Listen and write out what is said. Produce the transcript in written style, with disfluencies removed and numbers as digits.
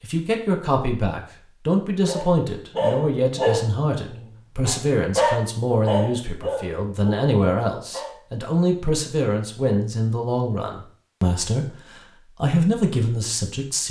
If you get your copy back, don't be disappointed, nor yet disheartened. Perseverance counts more in the newspaper field than anywhere else, and only perseverance wins in the long run. Master, I have never given this subject